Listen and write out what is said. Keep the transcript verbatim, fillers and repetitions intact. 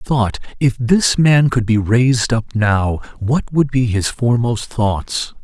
thought, if this man could be raised up now, what would be his foremost thoughts?